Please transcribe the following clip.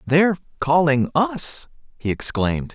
"They're calling us!" he exclaimed.